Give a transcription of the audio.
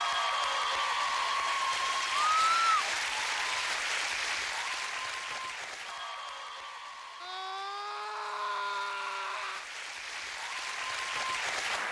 (no speech)